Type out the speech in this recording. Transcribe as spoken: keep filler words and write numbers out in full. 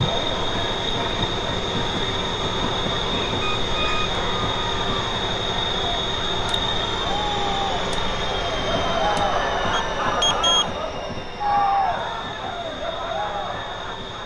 (no speech)